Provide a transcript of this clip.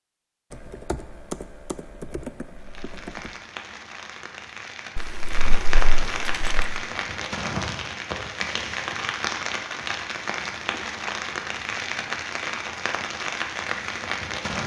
(no speech)